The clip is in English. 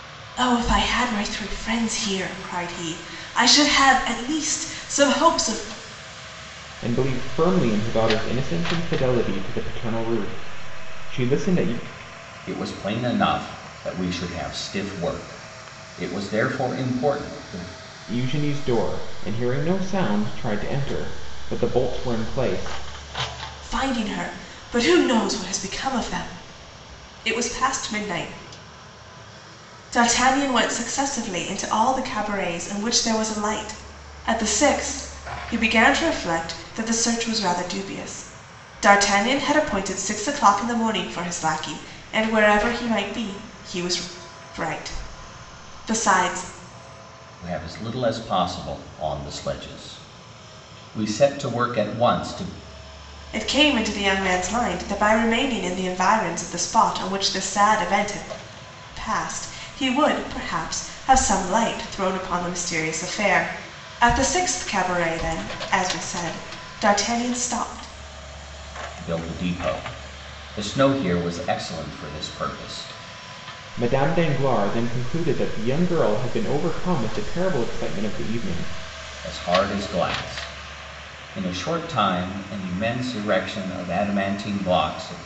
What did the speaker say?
"Oh, if I had my 3 friends here," cried he, "I should have, at least, some hopes of—" and believed firmly in her daughter's innocence and fidelity to the paternal roof. She listened at It was plain enough that we should have stiff work. It was therefore important Eugenie's door, and hearing no sound, tried to enter, but the bolts were in place. "Finding her, but who knows what has become of them?" It was past midnight. D'Artagnan went successively into all the cabarets in which there was a light. At the 6th, he began to reflect that the search was rather dubious. D'Artagnan had appointed 6 o'clock in the morning for his lackey, and wherever he might be, he was right. Besides, we have as little as possible on the sledges. We set to work at once to... It came into the young man's mind that by remaining in the environs of the spot on which this sad event had passed, he would, perhaps, have some light thrown upon the mysterious affair. At the 6th cabaret, then, as we said, D'Artagnan stopped. Built a depot. The snow here was excellent for this purpose. Madame Danglars then concluded that the young girl had been overcome with the terrible excitement of the evening. As hard as glass. In a short time, an immense erection of adamantine blocks